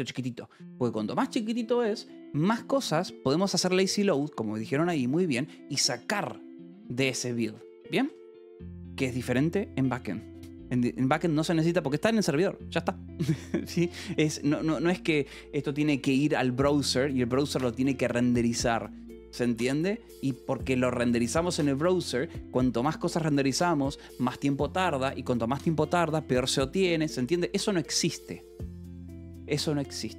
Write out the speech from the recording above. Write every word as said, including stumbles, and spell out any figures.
chiquitito. Porque cuanto más chiquitito es, más cosas podemos hacer lazy load, como dijeron ahí muy bien, y sacar de ese build. ¿Bien? Que es diferente en backend. En, en backend no se necesita porque está en el servidor. Ya está. ¿Sí? Es, no, no, no es que esto tiene que ir al browser y el browser lo tiene que renderizar. ¿Se entiende? Y porque lo renderizamos en el browser, cuanto más cosas renderizamos, más tiempo tarda. Y cuanto más tiempo tarda, peor se obtiene. ¿Se entiende? Eso no existe. Eso no existe.